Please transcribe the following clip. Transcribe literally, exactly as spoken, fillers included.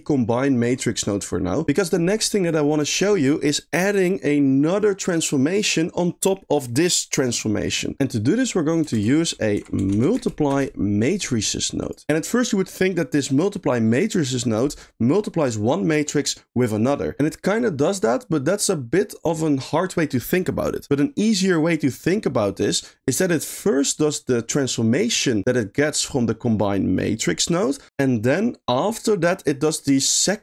combine matrix node for now, because the next thing that I want to show you is adding another transformation on top of this transformation. And to do this, we're going to use a multiply matrices node. And at first you would think that this multiply matrices node multiplies one matrix with another. And it kind of does that, but that's a bit of a hard way to think about it. But an easier way to think about this is that it first does the transformation that it gets from the combine matrix node. And then after that, it does the second